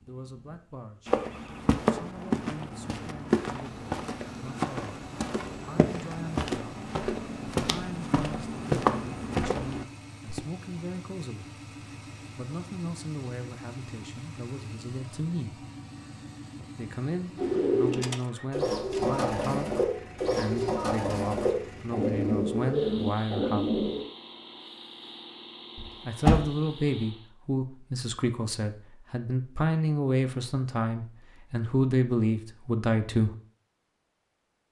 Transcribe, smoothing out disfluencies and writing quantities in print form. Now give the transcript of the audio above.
There was a black barge. Smoking very cozily, but nothing else in the way of a habitation that was visible to me. They come in, nobody knows when, why or how, and they go out. Nobody knows when, why or how. I thought of the little baby who, Mrs. Creakle said, had been pining away for some time, and who they believed would die too.